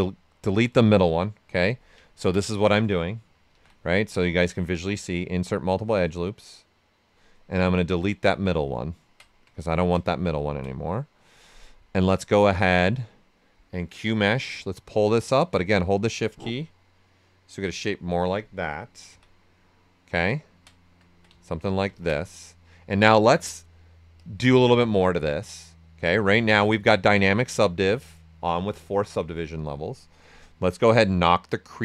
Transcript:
delete the middle one, okay? So this is what I'm doing, right? So you guys can visually see, insert multiple edge loops. And I'm going to delete that middle one because I don't want that middle one anymore. And let's go ahead and QMesh. Let's pull this up, but again, hold the shift key. So we get a shape more like that. Okay? Something like this. And now let's do a little bit more to this. Okay, right now we've got dynamic subdiv on with 4 subdivision levels. Let's go ahead and knock the crease